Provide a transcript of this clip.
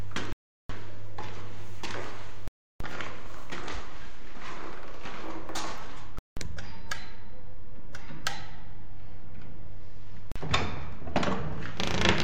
(no speech)